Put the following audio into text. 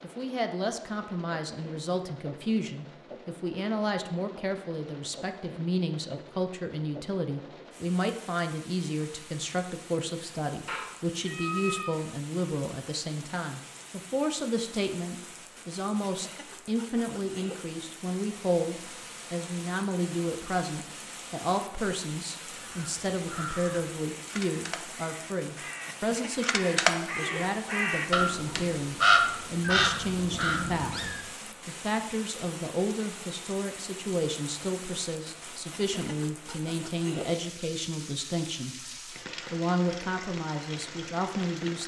If we had less compromise and resulting confusion, if we analyzed more carefully the respective meanings of culture and utility, we might find it easier to construct a course of study, which should be useful and liberal at the same time. The force of the statement is almost infinitely increased when we hold, as we nominally do at present, that all persons, instead of comparatively few, are free. The present situation is radically diverse in theory and much changed in fact. The factors of the older historic situation still persist sufficiently to maintain the educational distinction, along with compromises which often reduce